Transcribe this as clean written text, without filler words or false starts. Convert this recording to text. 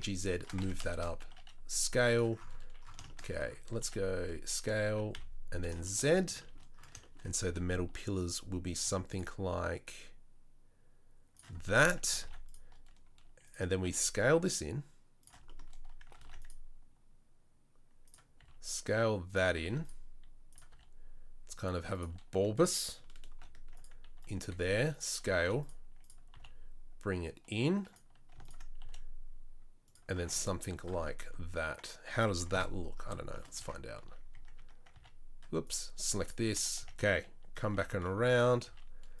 GZ, move that up. Scale. Okay, let's go scale and then Z. And so the metal pillars will be something like that. And then we scale this in. Scale that in. Let's kind of have a bulbous into there. Scale. Bring it in. And then something like that. How does that look? I don't know. Let's find out. Whoops. Select this. Okay. Come back and around.